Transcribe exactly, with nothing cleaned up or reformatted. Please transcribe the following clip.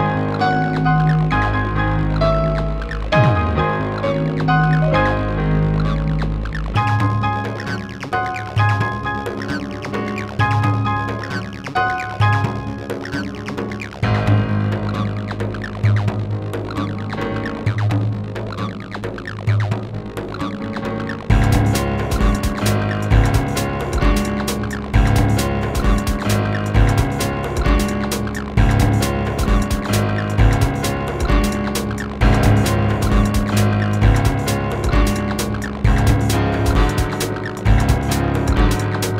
(no speech)